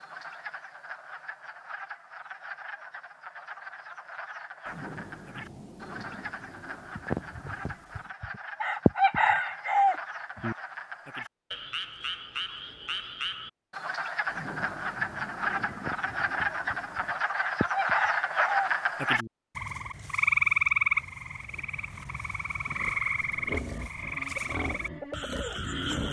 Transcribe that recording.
(no speech)